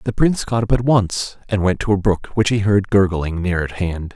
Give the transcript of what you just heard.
The prince got up at once and went to a brook which he heard gurgling near at hand.